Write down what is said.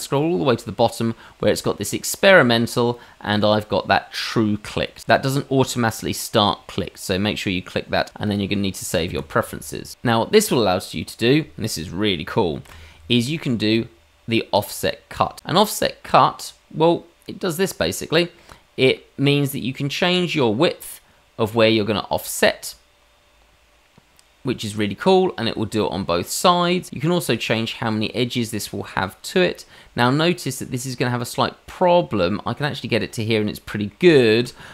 scroll all the way to the bottom where it's got this experimental and I've got that true clicked. That doesn't automatically start clicked, so make sure you click that, and then you're going to need to save your preferences. Now what this will allow you to do, and this is really cool, is you can do the offset cut. An offset cut, well, it does this basically. It means that you can change your width of where you're going to offset, which is really cool, and it will do it on both sides. You can also change how many edges this will have to it. Now notice that this is going to have a slight problem. I can actually get it to here and it's pretty good,